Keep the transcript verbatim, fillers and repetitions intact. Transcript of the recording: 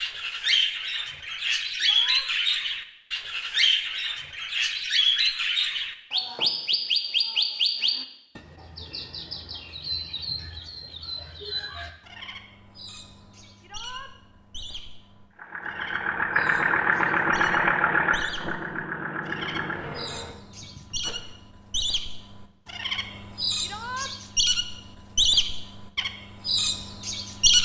(no speech)